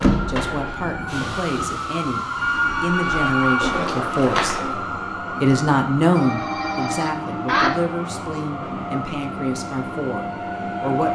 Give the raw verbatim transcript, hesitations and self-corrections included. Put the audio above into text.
just what part he plays, if any, in the generation of the force. It is not known exactly what the liver, spleen, and pancreas are for, or what